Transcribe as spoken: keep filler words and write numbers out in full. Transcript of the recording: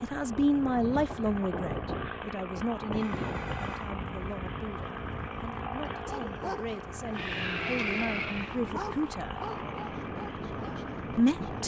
It has been my lifelong regret that I was not in India at the time of the Lord Buddha, and did not attend the great assembly on the holy mountain proof of Kuta. Met